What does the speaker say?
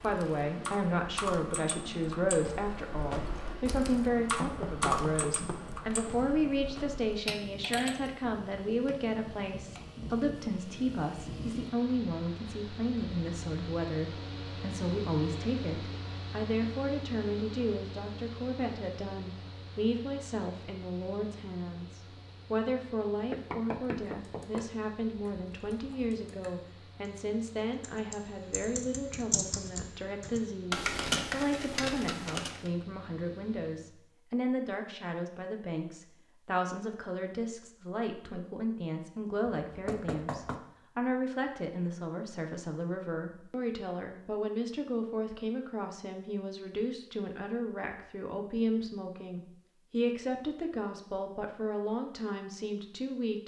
By the way, I am not sure but I should choose Rose after all. There's something very attractive about Rose. And before we reached the station, the assurance had come that we would get a place. The Lipton's tea bus is the only one we can see plainly in this sort of weather, and so we always take it. I therefore determined to do as Dr. Corvette had done, leave myself in the Lord's hands. Whether for life or for death, this happened more than 20 years ago, and since then I have had very little trouble from that dread disease. The lights of Parliament House gleam from 100 windows, and in the dark shadows by the banks, thousands of colored discs of light twinkle and dance and glow like fairy lamps, and are reflected in the silver surface of the river. Storyteller, but when Mr. Goforth came across him, he was reduced to an utter wreck through opium smoking. He accepted the gospel, but for a long time seemed too weak